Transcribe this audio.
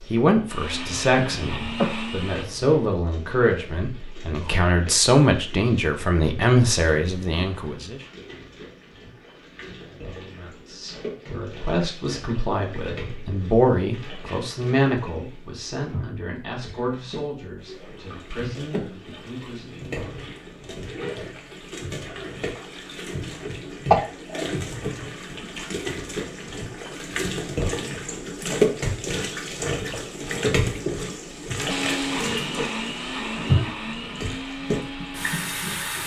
He went first to Saxony, but met so little encouragement and encountered so much danger from the emissaries of the Inquisition. The request was complied with, and Bori, closely manacled, was sent under an escort of soldiers to the prison of the Inquisition.